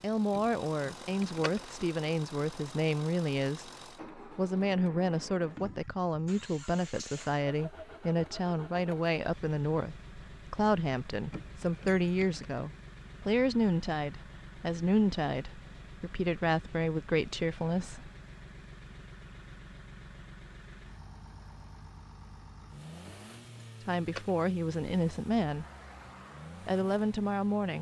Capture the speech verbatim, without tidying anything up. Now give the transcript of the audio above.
Elmore, or Ainsworth, Stephen Ainsworth, his name really is, was a man who ran a sort of what they call a mutual benefit society in a town right away up in the north, Cloudhampton, some thirty years ago. Clear as noontide, as noontide, repeated Rathbury with great cheerfulness. Time before, he was an innocent man. At eleven tomorrow morning,